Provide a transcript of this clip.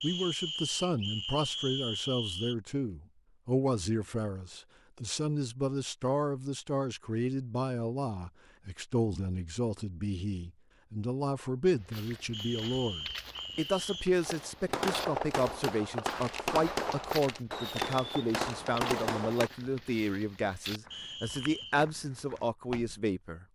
We worship the sun and prostrate ourselves thereto. O Wazir Faris, the sun is but a star of the stars created by Allah, extolled and exalted be He, and Allah forbid that it should be a lord. It thus appears that spectroscopic observations are quite accordant with the calculations founded on the molecular theory of gases as to the absence of aqueous vapor.